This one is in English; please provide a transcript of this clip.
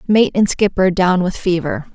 Mate and skipper down with fever.